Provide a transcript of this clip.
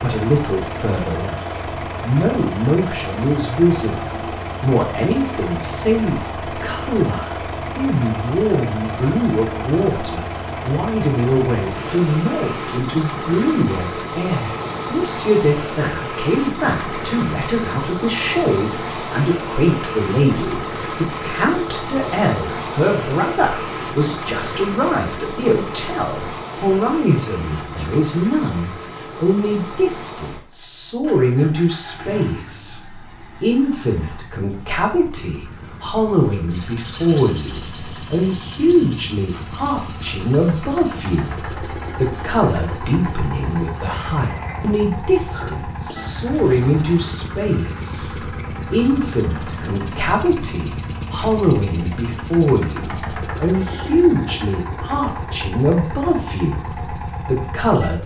But a little further on, no motion is visible, nor anything save colour in warm blue of water, widening away to melt into blue of air. Monsieur Dessein came back to let us out of the chaise and acquaint the lady. The Count de L, her brother, was just arrived at the hotel. Horizon there is none, only distance soaring into space. Infinite concavity hollowing before you, and hugely arching above you, the colour deepening with the height, only distance soaring into space. Infinite concavity hollowing before you, and hugely arching above you, the colour